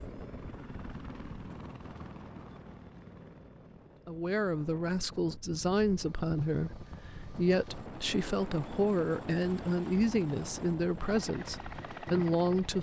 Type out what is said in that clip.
Aware of the rascal's designs upon her, yet she felt a horror and uneasiness in their presence, and longed to